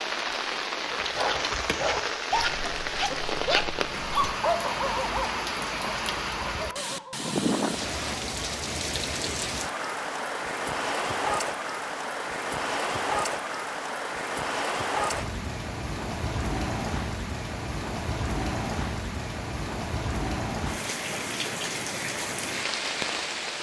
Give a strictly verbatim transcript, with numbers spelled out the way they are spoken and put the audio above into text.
(no speech)